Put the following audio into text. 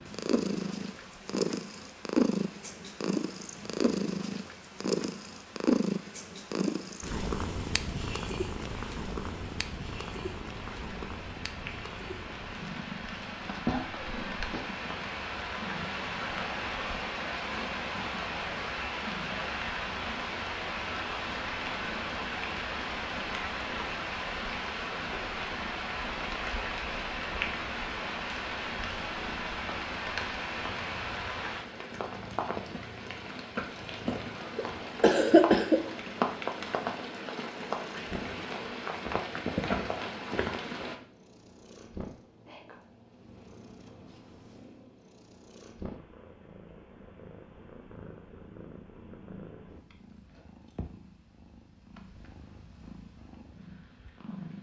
(no speech)